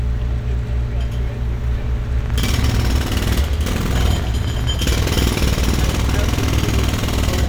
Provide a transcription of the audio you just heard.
(no speech)